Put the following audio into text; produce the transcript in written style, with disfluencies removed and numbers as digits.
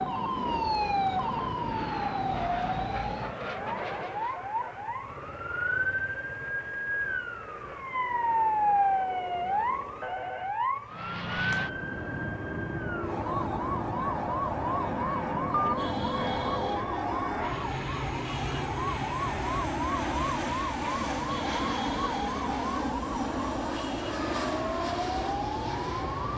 (no speech)